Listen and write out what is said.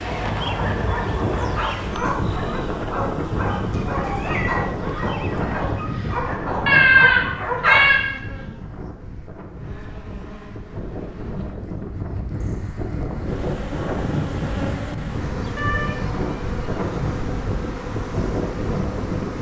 (no speech)